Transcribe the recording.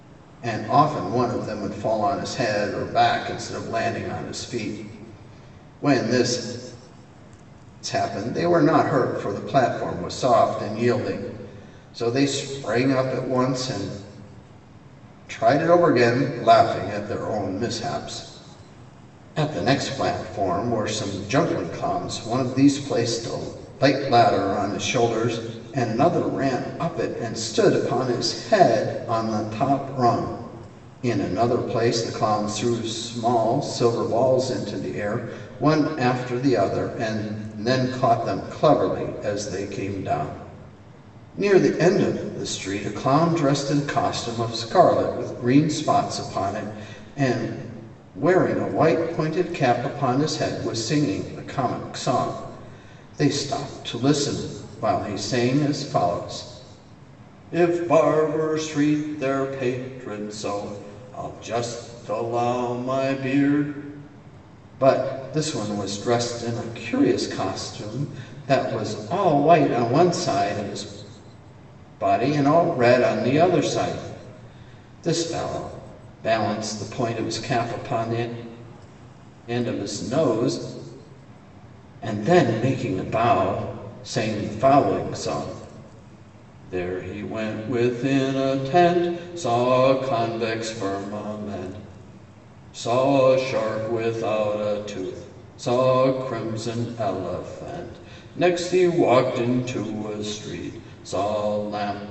and often one of them would fall on his head or back instead of landing on his feet. When this happened, they were not hurt, for the platform was soft and yielding. So they sprang up at once and tried it over again, laughing at their own mishaps. At the next platform were some juggling clowns. One of these placed a light ladder on his shoulders, and another ran up it and stood upon his head on the top rung. In another place, the clown threw small silver balls into the air, one after the other, and then caught them cleverly as they came down. Near the end of the street, a clown dressed in a costume of scarlet with green spots upon it, and wearing a white pointed cap upon his head, was singing a comic song. They stopped to listen while he sang as follows: "If barbers treat their patrons so, I'll just allow my beard." But this one was dressed in a curious costume that was all white on one side of his body and all red on the other side. This fellow balanced the point of his cap upon the end of his nose, and then, making a bow, sang the following song: "There he went within a tent, saw a convex firmament, saw a shark without a tooth, saw a crimson elephant. Next he walked into a street, saw a lamp